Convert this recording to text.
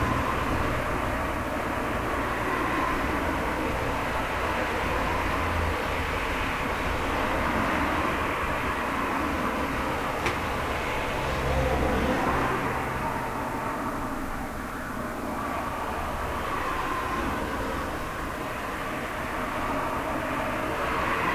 (no speech)